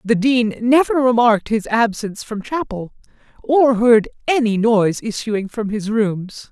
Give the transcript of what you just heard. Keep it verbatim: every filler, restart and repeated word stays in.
The dean never remarked his absence from chapel, or heard any noise issuing from his rooms.